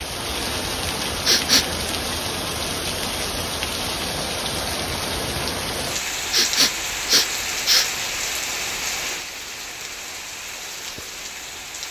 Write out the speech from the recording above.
(no speech)